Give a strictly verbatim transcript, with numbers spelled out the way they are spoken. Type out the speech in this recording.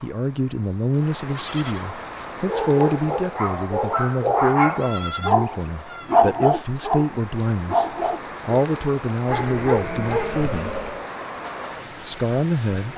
He argued in the loneliness of the studio, henceforward to be decorated with a film of grey gauze in one corner, that if his fate were blindness, all the Turbanels in the world could not save him. Scar on the head,